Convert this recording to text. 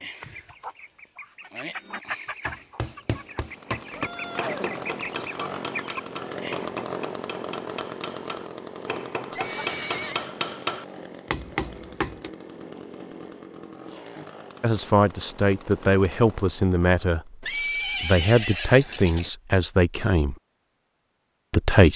Đấy. Satisfied to state that they were helpless in the matter, they had to take things as they came. The taste.